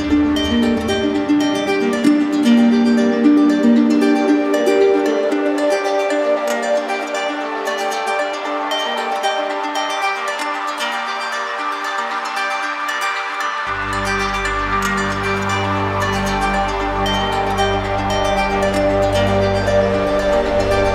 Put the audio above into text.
(no speech)